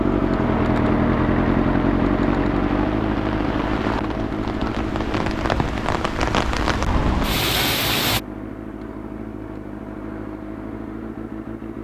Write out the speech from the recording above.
(no speech)